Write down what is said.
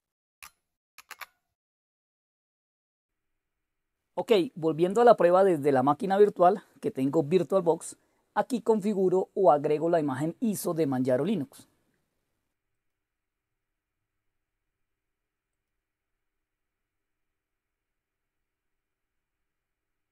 Ok, volviendo a la prueba desde la máquina virtual que tengo VirtualBox, aquí configuro o agrego la imagen ISO de Manjaro Linux.